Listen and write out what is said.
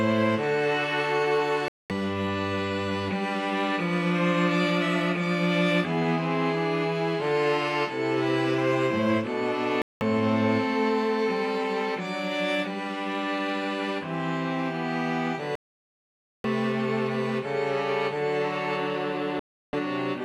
(no speech)